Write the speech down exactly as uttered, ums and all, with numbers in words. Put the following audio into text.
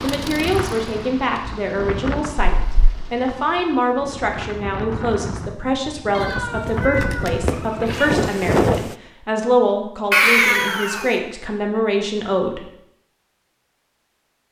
The materials were taken back to their original site, and a fine marble structure now encloses the precious relics of the birthplace of the first American, as Lowell called Lincoln in his great commemoration ode.